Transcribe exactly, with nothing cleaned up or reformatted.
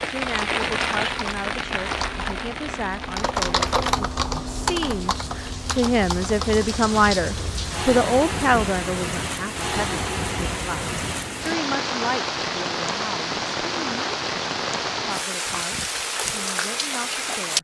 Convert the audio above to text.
Soon after, the child came out of the church, and picking up his sack on his shoulders, it seemed to him as if it had become lighter, for the old cattle driver was not half as heavy as he had thought. Very much like the other house. It's really nice, thought little Pug, and he went off to the door.